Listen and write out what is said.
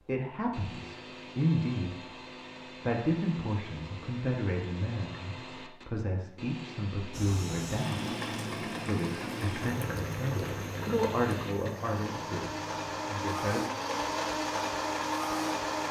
It happens, indeed, that different portions of Confederated America possess each some peculiar data. It is a little article of art history.